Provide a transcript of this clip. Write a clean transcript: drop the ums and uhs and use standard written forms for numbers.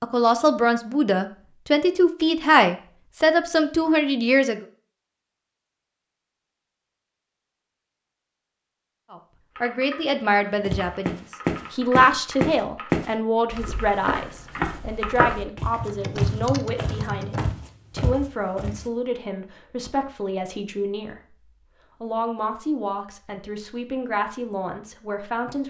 a colossal bronze Buddha, 22 feet high, set up some 200 years ago. Are greatly admired by the Japanese. He lashed his tail and rolled his red eyes, and the dragon opposite was no whit behind him, to and fro, and saluted him respectfully as he drew near. Along mossy walks and through sweeping grassy lawns, where fountains